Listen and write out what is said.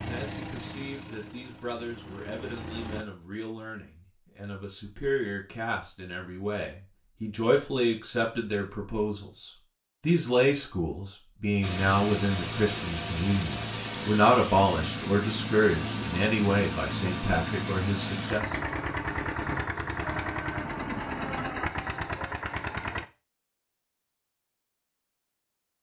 as he perceived that these brothers were evidently men of real learning, and of a superior cast in every way, he joyfully accepted their proposals. These lay schools, being now within the Christian communion, were not abolished or discouraged in any way by St. Patrick or his successors.